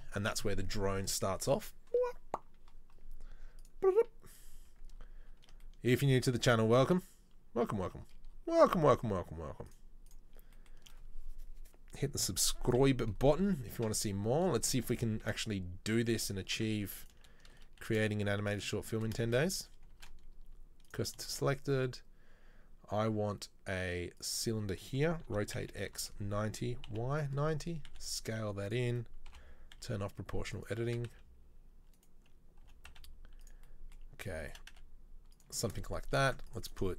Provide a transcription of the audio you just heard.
and that's where the drone starts off. If you're new to the channel, welcome. Welcome, welcome. Welcome, welcome, welcome, welcome. Hit the subscribe button if you want to see more. Let's see if we can actually do this and achieve creating an animated short film in 10 days. Cursor selected. I want a cylinder here. Rotate X 90, Y 90. Scale that in. Turn off proportional editing. Okay. Something like that. Let's put